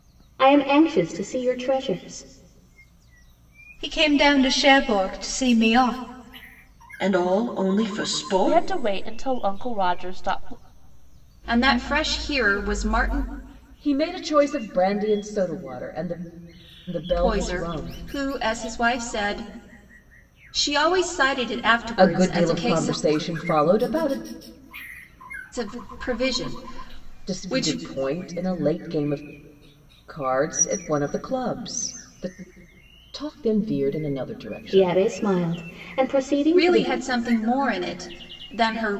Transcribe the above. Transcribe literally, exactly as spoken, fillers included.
I am anxious to see your treasures. He came down to Cherbourg to see me off. And all only for sport? We had to wait until Uncle Roger stopped. And that fresh hearer was Martin? He made a choice of brandy and soda water, and the, the Belgian rum. Who, as his wife said, she always cited it afterwards. A good deal as a of case conversation of, followed about it. It's a provision. Disputed which, point in a late game of cards at one of the clubs. The talk then veered in another direction. Pierre smiled, and proceeding really had something more in it than her